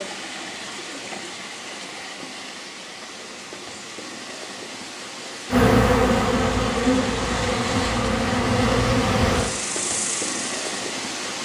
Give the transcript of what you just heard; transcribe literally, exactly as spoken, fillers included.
(no speech)